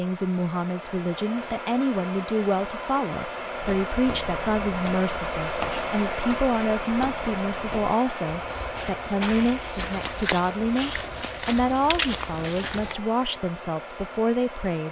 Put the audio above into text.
things in Muhammad's religion that anyone would do well to follow, for he preached that God was merciful, and his people on earth must be merciful also, that cleanliness was next to godliness, and that all his followers must wash themselves before they prayed,